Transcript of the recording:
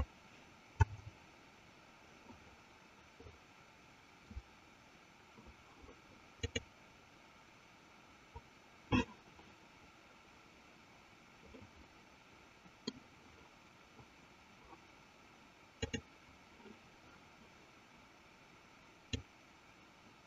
(no speech)